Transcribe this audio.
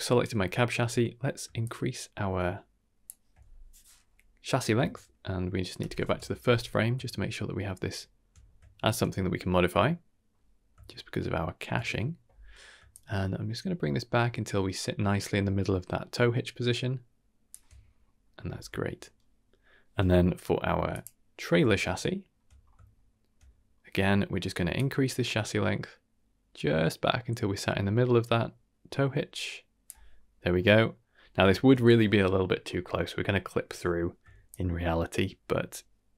selected my cab chassis. Let's increase our chassis length, and we just need to go back to the first frame just to make sure that we have this as something that we can modify just because of our caching. And I'm just going to bring this back until we sit nicely in the middle of that tow hitch position. And that's great. And then for our trailer chassis, again, we're just going to increase this chassis length just back until we sat in the middle of that tow hitch. There we go. Now this would really be a little bit too close. We're going to clip through in reality, but